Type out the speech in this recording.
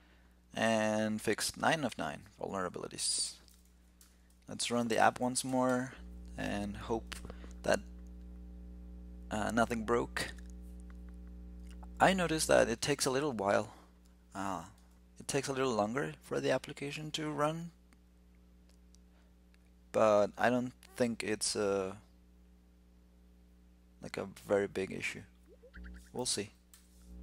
and fixed 9 of 9 vulnerabilities. Let's run the app once more and hope that nothing broke. I noticed that it takes a little while. It takes a little longer for the application to run, but I don't think it's like a very big issue. We'll see.